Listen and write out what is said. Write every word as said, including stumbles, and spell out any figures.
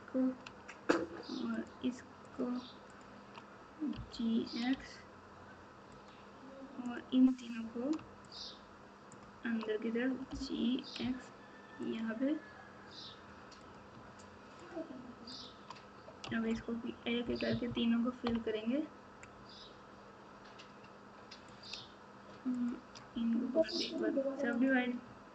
को और इसको जी एक्स और इन तीनों को अंदर की तरफ जी एक्स यहाँ पे। अब इसको भी एक एक करके तीनों को फिल करेंगे। इनको एक बार सब डिवाइड